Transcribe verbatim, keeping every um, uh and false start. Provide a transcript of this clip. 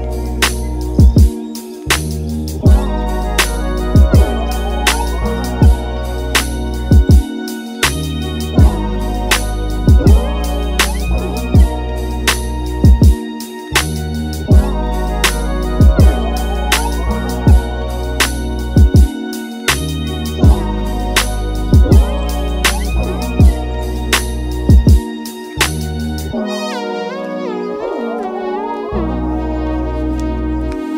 (no speech)